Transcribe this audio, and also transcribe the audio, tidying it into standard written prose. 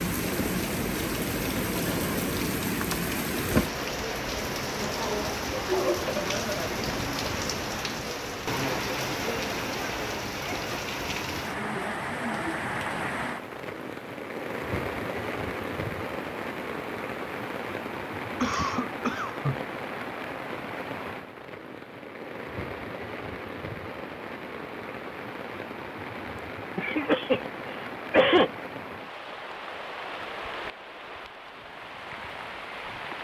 (no speech)